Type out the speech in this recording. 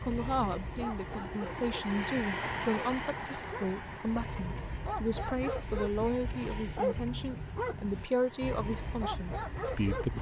Conrad obtained the compensation due to an unsuccessful combatant. He was praised for the loyalty of his intentions and the purity of his conscience.